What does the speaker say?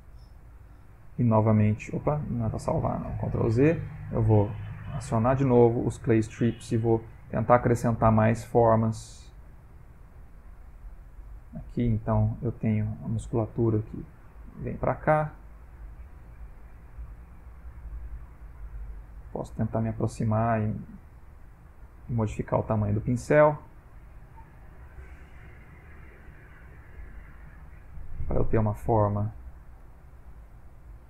E novamente, opa, não é para salvar não, Ctrl Z, eu vou acionar de novo os clay strips e vou tentar acrescentar mais formas. Aqui então eu tenho a musculatura que vem para cá. Posso tentar me aproximar e modificar o tamanho do pincel para eu ter uma forma